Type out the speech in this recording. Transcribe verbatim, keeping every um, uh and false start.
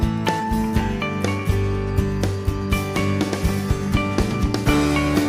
(no speech)